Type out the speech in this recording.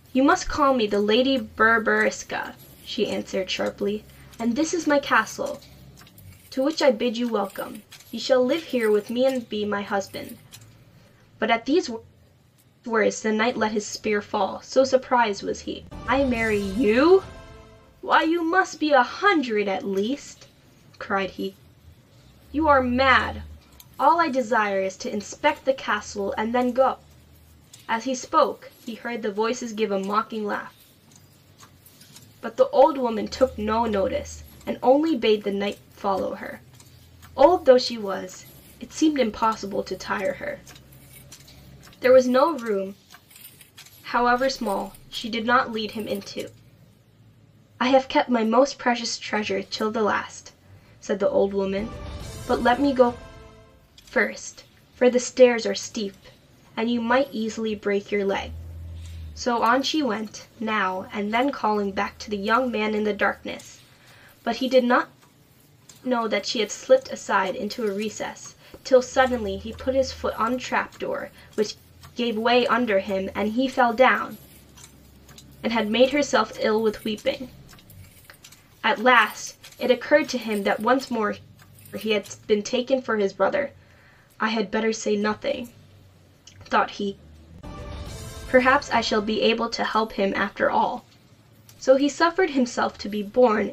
"You must call me the Lady Berberisca," she answered sharply, "and this is my castle, to which I bid you welcome. You shall live here with me and be my husband." But at these words the knight let his spear fall, so surprised was he. "I marry you? Why, you must be 100 at least," cried he. "You are mad. All I desire is to inspect the castle and then go." As he spoke, he heard the voices give a mocking laugh. But the old woman took no notice, and only bade the knight follow her. Old though she was, it seemed impossible to tire her. There was no room, however small, she did not lead him into. "I have kept my most precious treasure till the last," said the old woman, "but let me go first, for the stairs are steep, and you might easily break your leg." So on she went, now and then calling back to the young man in the darkness, but he did not know that she had slipped aside into a recess, till suddenly he put his foot on a trapdoor, which gave way under him, and he fell down, and had made herself ill with weeping. At last it occurred to him that once more he had been taken for his brother. "I had better say nothing," thought he. "Perhaps I shall be able to help him after all." So he suffered himself to be borne